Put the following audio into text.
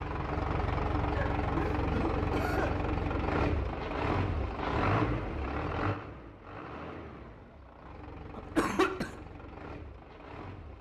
(no speech)